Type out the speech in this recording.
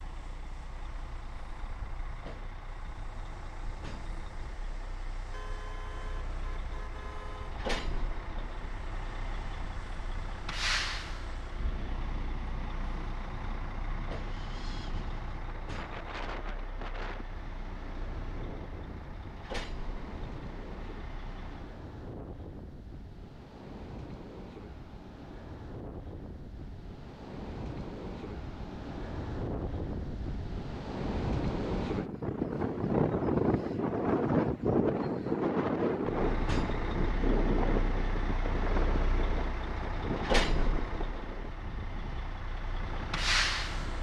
(no speech)